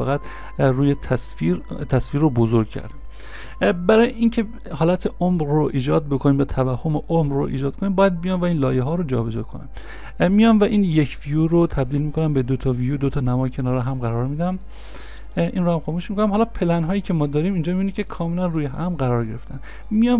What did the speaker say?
فقط روی تصویر رو بزرگ کرد. برای اینکه حالت عمق رو ایجاد بکنیم یا توهم عمق رو ایجاد کنیم باید بیام و این لایه ها رو جابجا کنم. میام و این یک ویو رو تبدیل میکنم به 2 تا ویو، 2 تا نمای کنار هم قرار میدم. این رو هم خاموش میکنم. حالا پلن هایی که ما داریم اینجا میبینید که کاملا روی هم قرار گرفتن. میام